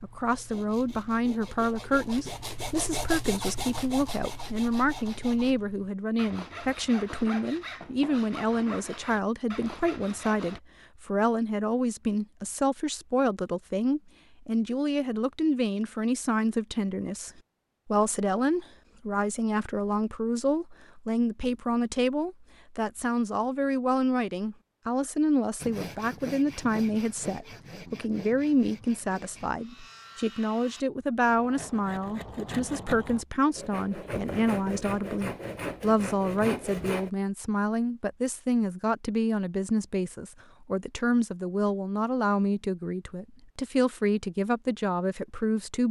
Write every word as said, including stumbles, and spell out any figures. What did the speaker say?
Across the road, behind her parlor curtains, Missus Perkins was keeping lookout and remarking to a neighbor who had run in. Affection between them, even when Ellen was a child, had been quite one-sided, for Ellen had always been a selfish, spoiled little thing, and Julia had looked in vain for any signs of tenderness. "Well," said Ellen, rising after a long perusal, laying the paper on the table, "that sounds all very well in writing." Allison and Leslie were back within the time they had set, looking very meek and satisfied. She acknowledged it with a bow and a smile, which Missus Perkins pounced on and analyzed audibly. "Love's all right," said the old man, smiling, "but this thing has got to be on a business basis, or the terms of the will will not allow me to agree to it. To feel free to give up the job if it proves too